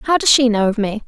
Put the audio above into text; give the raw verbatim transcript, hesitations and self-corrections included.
How does she know of me?